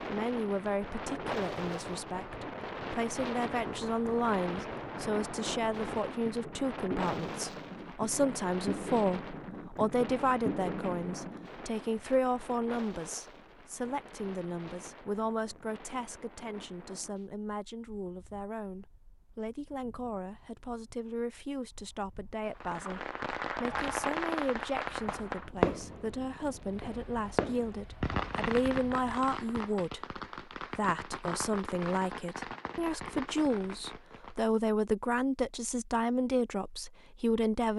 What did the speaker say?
Many were very particular in this respect, placing their ventures on the lines so as to share the fortunes of 2 compartments, or sometimes of 4, or they divided their coins, taking 3 or 4 numbers, selecting the numbers with almost grotesque attention to some imagined rule of their own. Lady Glencora had positively refused to stop a day at Basil, making so many objections to the place that her husband had at last yielded. "I believe in my heart you would." That, or something like it. He asked for jewels, though they were the Grand Duchess's diamond eardrops, he would endeavour